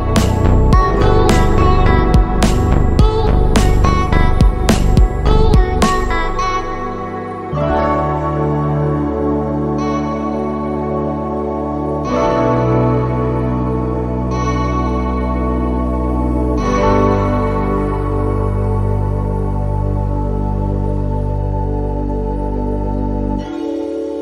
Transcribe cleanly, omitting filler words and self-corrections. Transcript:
(no speech)